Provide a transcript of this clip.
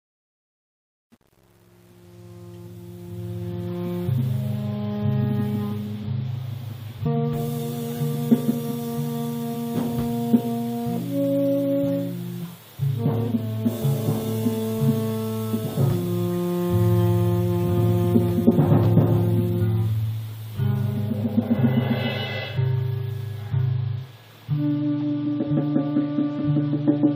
(no speech)